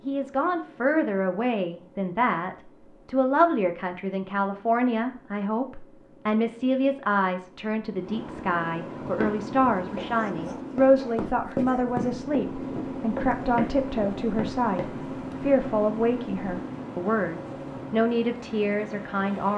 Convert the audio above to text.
He has gone further away than that, to a lovelier country than California, I hope." And Miss Celia's eyes turned to the deep sky, where early stars were shining. Rosalie thought her mother was asleep, and crept on tiptoe to her side, fearful of waking her. Words, no need of tears or kind arms.